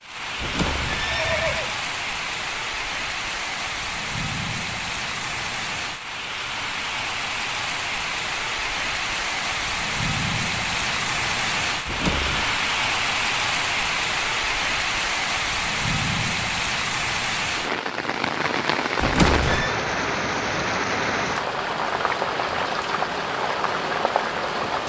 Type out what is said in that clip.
(no speech)